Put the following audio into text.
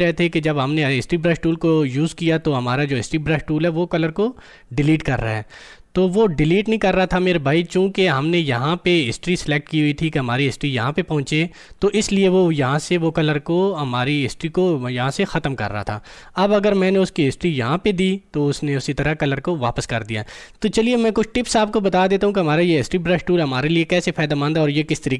थे कि जब हमने स्टिक ब्रश टूल को यूज़ किया तो हमारा जो स्टिक ब्रश टूल है वो कलर को डिलीट कर रहा है। तो वो डिलीट नहीं कर रहा था मेरे भाई, चूँकि हमने यहाँ पे हिस्ट्री सेलेक्ट की हुई थी कि हमारी हिस्ट्री यहाँ पे पहुँचे, तो इसलिए वो यहाँ से वो कलर को हमारी हिस्ट्री को यहाँ से ख़त्म कर रहा था। अब अगर मैंने उसकी हिस्ट्री यहाँ पे दी तो उसने उसी तरह कलर को वापस कर दिया। तो चलिए मैं कुछ टिप्स आपको बता देता हूँ कि हमारा ये स्टिक ब्रश टूल हमारे लिए कैसे फ़ायदेमंद है और ये किस तरीके